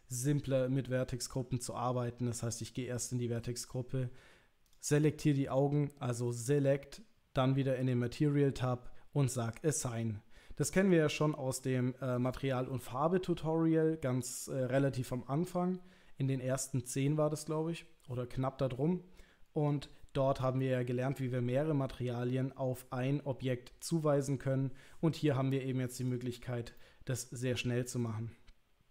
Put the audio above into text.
simpler mit Vertex-Gruppen zu arbeiten. Das heißt, ich gehe erst in die Vertex-Gruppe, selektiere die Augen, also Select, dann wieder in den Material-Tab und sage Assign. Das kennen wir ja schon aus dem Material- und Farbe-Tutorial, ganz relativ am Anfang. In den ersten 10 war das, glaube ich, oder knapp darum. Und dort haben wir ja gelernt, wie wir mehrere Materialien auf ein Objekt zuweisen können. Und hier haben wir eben jetzt die Möglichkeit, das sehr schnell zu machen.